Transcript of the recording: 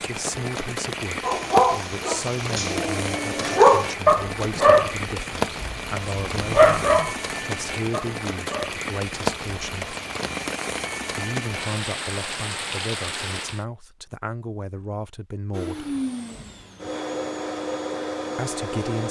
This small piece of wood, in which so many of the country are wasted with indifference, and are of no value, must here be used with the greatest caution. He even climbed up the left bank of the river from its mouth to the angle where the raft had been moored. As to Gideon's